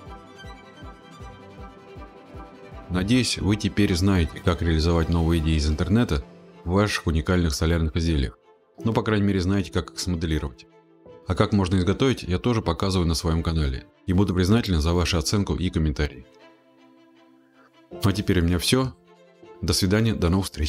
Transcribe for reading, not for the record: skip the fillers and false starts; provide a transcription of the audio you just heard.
Надеюсь, вы теперь знаете, как реализовать новые идеи из интернета в ваших уникальных солярных изделиях. Ну, по крайней мере, знаете, как их смоделировать. А как можно изготовить, я тоже показываю на своем канале. И буду признателен за вашу оценку и комментарии. А теперь у меня все. До свидания, до новых встреч.